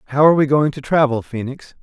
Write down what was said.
How are we going to travel, Phoenix?